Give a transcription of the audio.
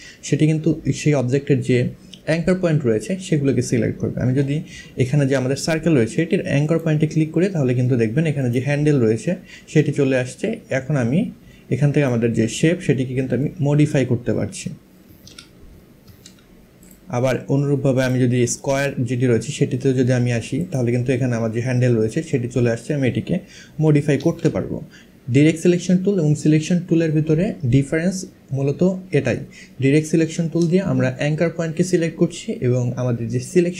সেটি কিন্তু সেই অবজেক্টের যে অ্যাঙ্কার পয়েন্ট রয়েছে সেগুলোকে সিলেক্ট করবে। আমি যদি এখানে যে আমাদের সার্কেল রয়েছে এটির অ্যাঙ্কার পয়েন্টে ক্লিক করি তাহলে কিন্তু দেখবেন এখানে যে হ্যান্ডেল রয়েছে সেটি চলে আসছে। এখন আমি এখান থেকে আমাদের যে শেপ সেটিকে কিন্তু আমি মডিফাই করতে পারছি। আবার অনুরূপভাবে আমি যদি স্কোয়ার যেটি রয়েছে সেটিতেও যদি আমি আসি তাহলে কিন্তু এখানে আমার যে হ্যান্ডেল রয়েছে সেটি চলে আসছে, আমি এটিকে মডিফাই করতে পারবো। ডিরেক্ট সিলেকশন টুল এবং সিলেকশন টুলের ভিতরে ডিফারেন্স মূলত এটাই, ডিরেক্ট সিলেকশন টুল দিয়ে আমরা অ্যাঙ্কার পয়েন্টকে সিলেক্ট করছি এবং আমাদের যে সিলেকশন